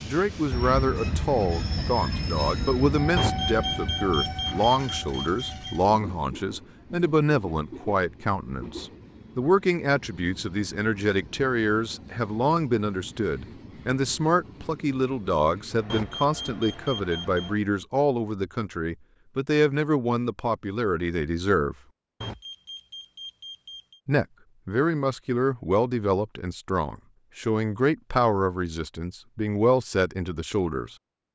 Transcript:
Drake was rather a tall, gaunt dog, but with immense depth of girth, long shoulders, long haunches, and a benevolent, quiet countenance. The working attributes of these energetic terriers have long been understood, and the smart, plucky little dogs have been constantly coveted by breeders all over the country, but they have never won the popularity they deserve. Neck very muscular, well developed and strong, showing great power of resistance, being well set into the shoulders.